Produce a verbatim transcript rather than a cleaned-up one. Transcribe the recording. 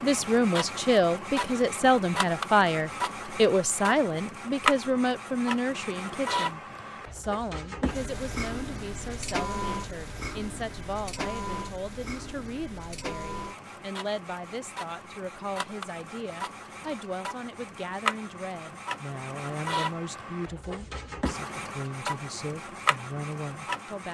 This room was chill because it seldom had a fire. It was silent because remote from the nursery and kitchen. Solemn because it was known to be so seldom entered. In such vault, I had been told that Mister Reed lie buried, and led by this thought to recall his idea, I dwelt on it with gathering dread. Now I am the most beautiful, said the queen to the silk, and ran away.